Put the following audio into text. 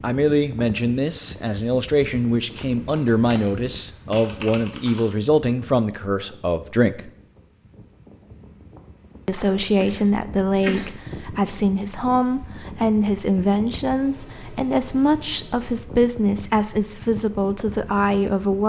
I merely mention this as an illustration which came under my notice of one of the evils resulting from the curse of drink. Association at the lake. I've seen his home and his inventions, and as much of his business as is visible to the eye of a